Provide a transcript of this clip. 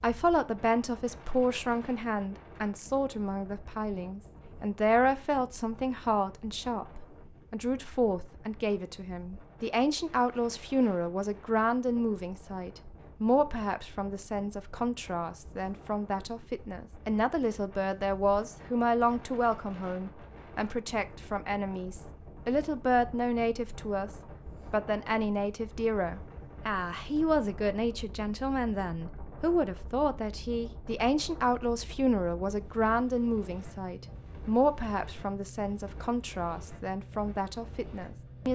I followed the bent of his poor shrunken hand, and sought among the pilings, and there I felt something hard and sharp, and drew it forth and gave it to him. The ancient outlaw's funeral was a grand and moving sight, more perhaps from the sense of contrast than from that of fitness. Another little bird there was, whom I longed to welcome home, and protect from enemies, a little bird no native to us, but than any native dearer. Ah, he was a good-natured gentleman, then. Who would have thought that he— The ancient outlaw's funeral was a grand and moving sight, more perhaps from the sense of contrast than from that of fitness.